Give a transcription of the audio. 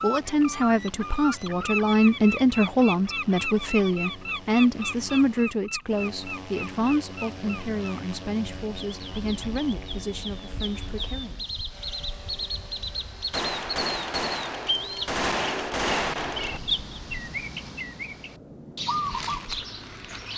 All attempts, however, to pass the waterline and enter Holland met with failure, and as the summer drew to its close, the advance of Imperial and Spanish forces began to render the position of the French precarious.